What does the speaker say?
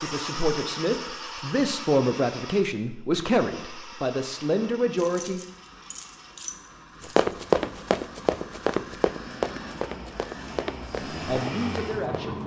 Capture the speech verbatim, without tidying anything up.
With the support of Smith, this form of ratification was carried by the slender majority. And news of their action